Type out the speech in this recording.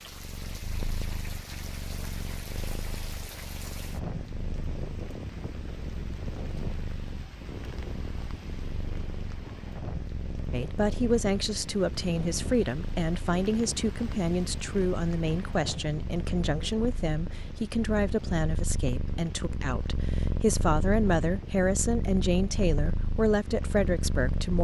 But he was anxious to obtain his freedom, and finding his two companions true on the main question, in conjunction with them, he contrived a plan of escape, and took out. His father and mother, Harrison and Jane Taylor, were left at Fredericksburg to